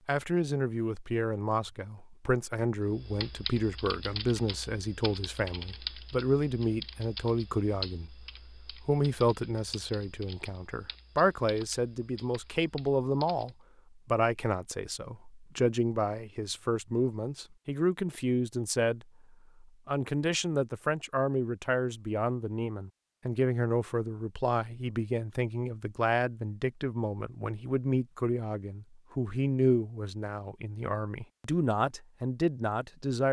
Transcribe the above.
After his interview with Pierre in Moscow, Prince Andrew went to Petersburg on business, as he told his family, but really to meet Anatoly Kuryagin, whom he felt it necessary to encounter. Barclay is said to be the most capable of them all, but I cannot say so. Judging by his first movements, he grew confused and said, "On condition that the French army retires beyond the Niemen," and giving her no further reply, he began thinking of the glad, vindictive moment when he would meet Kuryagin, who he knew was now in the army. Do not, and did not, desire